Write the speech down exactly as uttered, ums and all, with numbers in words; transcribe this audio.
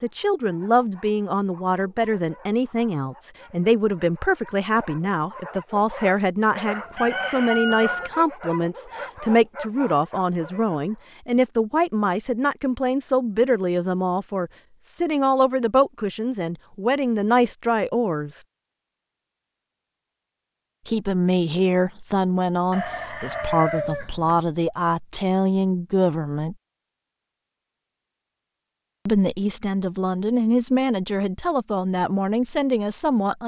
The children loved being on the water better than anything else, and they would have been perfectly happy now if the false hare had not had quite so many nice compliments to make to Rudolph on his rowing, and if the white mice had not complained so bitterly of them all for sitting all over the boat cushions and wetting the nice dry oars. "Keeping me here," Thun went on, "is part of the plot of the Italian government." In the East End of London, and his manager had telephoned that morning, sending a somewhat